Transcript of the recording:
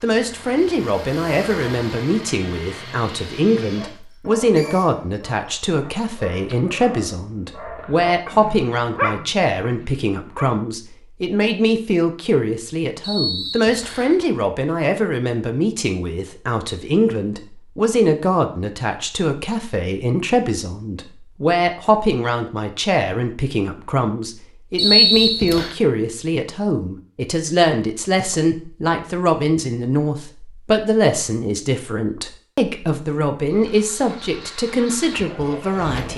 The most friendly robin I ever remember meeting with, out of England, was in a garden attached to a cafe in Trebizond, where, hopping round my chair and picking up crumbs, it made me feel curiously at home. The most friendly robin I ever remember meeting with, out of England, was in a garden attached to a cafe in Trebizond, where, hopping round my chair and picking up crumbs, it made me feel curiously at home. It has learned its lesson, like the robins in the north, but the lesson is different. The egg of the robin is subject to considerable variety.